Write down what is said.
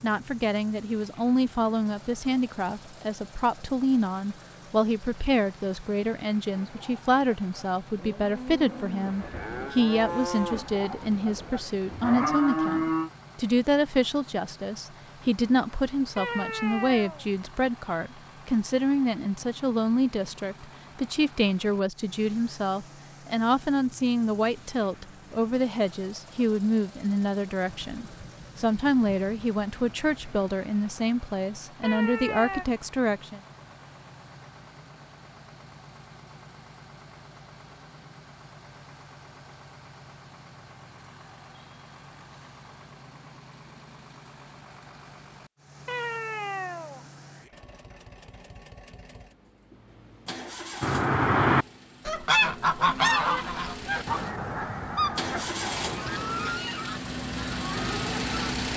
not forgetting that he was only following up this handicraft as a prop to lean on while he prepared those greater engines which he flattered himself would be better fitted for him, he yet was interested in his pursuit on its own account. To do that official justice, he did not put himself much in the way of Jude's bread cart, considering that in such a lonely district the chief danger was to Jude himself, and often on seeing the white tilt over the hedges he would move in another direction. Some time later he went to a church builder in the same place, and under the architect's direction